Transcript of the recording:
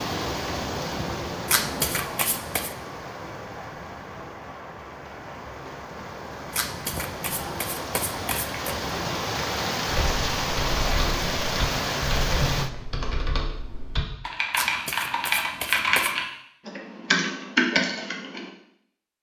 (no speech)